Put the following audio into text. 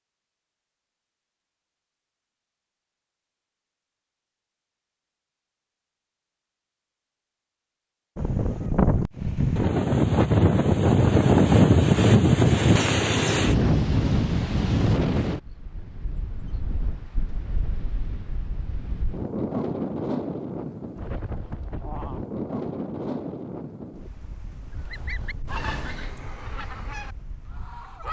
(no speech)